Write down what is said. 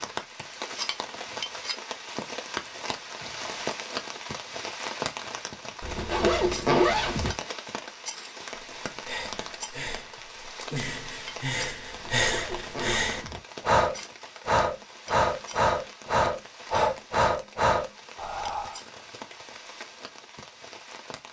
(no speech)